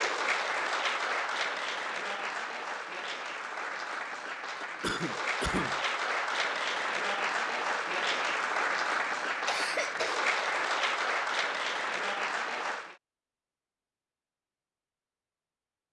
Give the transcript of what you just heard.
(no speech)